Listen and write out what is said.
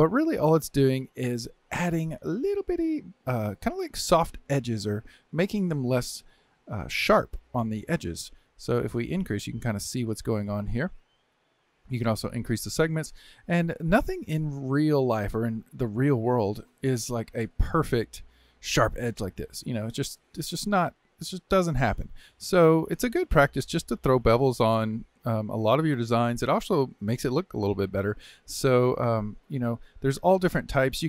But really all it's doing is adding a little bitty, kind of like soft edges, or making them less sharp on the edges. So if we increase, you can kind of see what's going on here. You can also increase the segments, and nothing in real life or in the real world is like a perfect sharp edge like this. You know, it just doesn't happen. So it's a good practice just to throw bevels on a lot of your designs. It also makes it look a little bit better. So, you know, there's all different types.